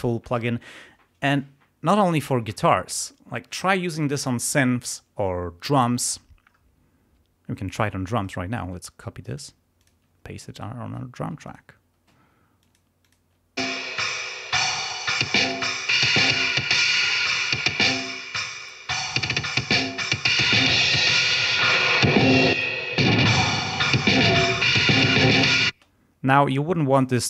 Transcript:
full plugin. And not only for guitars, like try using this on synths or drums. We can try it on drums right now. Let's copy this, paste it on our drum track. Now, you wouldn't want this